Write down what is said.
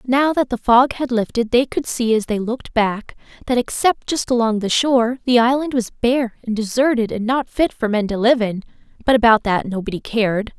Now that the fog had lifted, they could see as they looked back that except just along the shore, the island was bare and deserted and not fit for men to live in. But about that nobody cared.